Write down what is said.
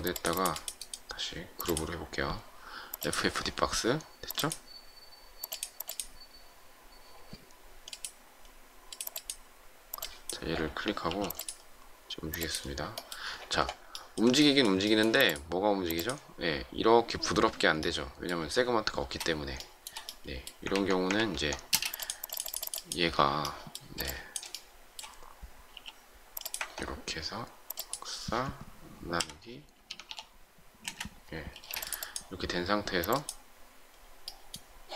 냈다가 다시 그룹으로 해볼게요. FFD 박스 됐죠? 자, 얘를 클릭하고 지금 움직이겠습니다. 자, 움직이긴 움직이는데 뭐가 움직이죠? 네, 이렇게 부드럽게 안 되죠. 왜냐면 세그먼트가 없기 때문에. 네, 이런 경우는 이제 얘가 이렇게 해서 역사 나누기 이렇게 된 상태에서